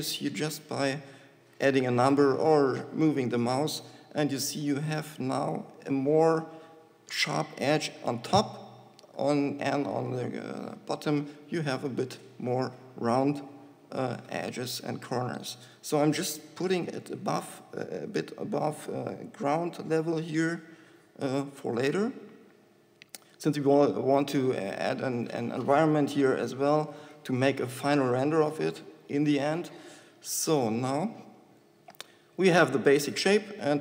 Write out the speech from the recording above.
you just by adding a number or moving the mouse, and you see you have now a more sharp edge on top, and on the bottom you have a bit more round edges and corners. So I'm just putting it above, a bit above ground level here for later. Since we want to add an environment here as well to make a final render of it in the end. So now we have the basic shape, and